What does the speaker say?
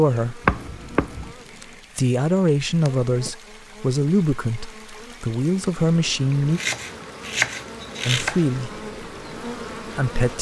for her. The adoration of others was a lubricant the wheels of her machine moved and freely, and Pet